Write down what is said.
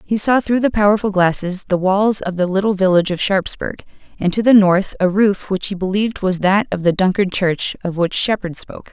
He saw through the powerful glasses the walls of the little village of Sharpsburg, and to the north a roof which he believed was that of the Dunkard church of which Shepard spoke.